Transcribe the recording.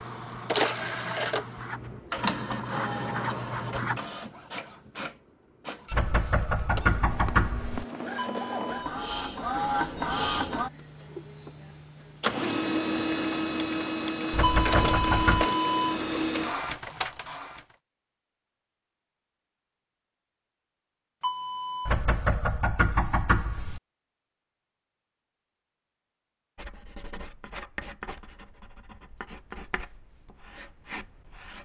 (no speech)